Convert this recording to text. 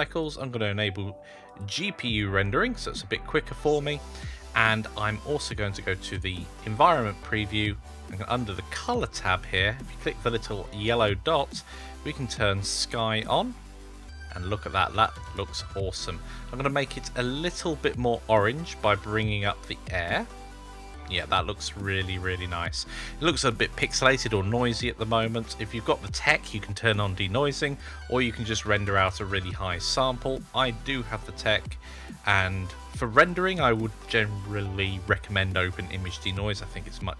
cycles. I'm going to enable GPU rendering, so it's a bit quicker for me. And I'm also going to go to the environment preview, and under the color tab here, if you click the little yellow dot, we can turn sky on, and look at that, that looks awesome. I'm going to make it a little bit more orange by bringing up the air. Yeah, that looks really, really nice. It looks a bit pixelated or noisy at the moment. If you've got the tech, you can turn on denoising, or you can just render out a really high sample. I do have the tech, and for rendering, I would generally recommend Open Image Denoise. I think it's much